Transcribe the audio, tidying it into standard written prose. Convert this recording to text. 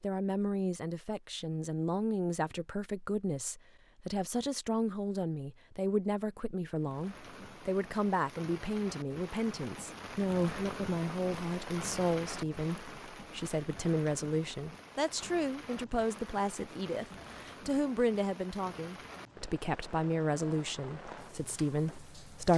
There are memories and affections and longings after perfect goodness that have such a strong hold on me, they would never quit me for long. They would come back and be pain to me, repentance. No, not with my whole heart and soul, Stephen, she said with timid resolution. That's true, interposed the placid Edith, to whom Brenda had been talking. To be kept by mere resolution, said Stephen.